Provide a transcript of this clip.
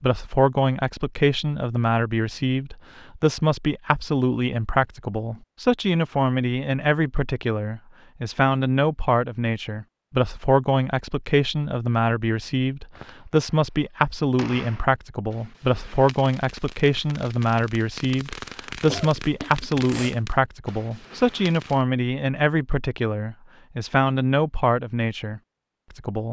but if the foregoing explication of the matter be received, this must be absolutely impracticable. Such a uniformity in every particular is found in no part of nature, but if the foregoing explication of the matter be received, this must be absolutely impracticable. But if the foregoing explication of the matter be received, this must be absolutely impracticable. Such a uniformity in every particular is found in no part of nature.